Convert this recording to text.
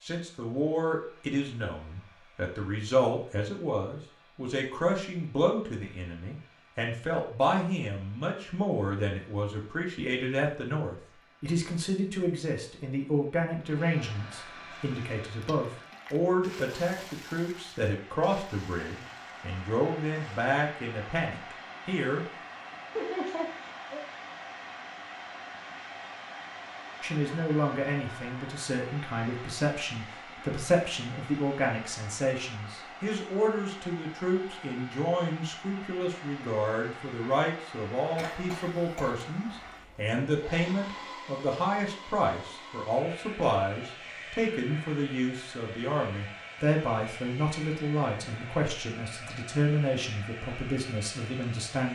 Since the war, it is known that the result, as it was a crushing blow to the enemy, and felt by him much more than it was appreciated at the North. It is considered to exist in the organic derangements indicated above. Ord attacked the troops that had crossed the bridge and drove them back in a panic. Here, is no longer anything but a certain kind of perception, the perception of the organic sensations. His orders to the troops enjoined scrupulous regard for the rights of all peaceable persons and the payment of the highest price for all supplies taken for the use of the army. Thereby throw not a little light on the question as to the determination of the proper business of the understanding.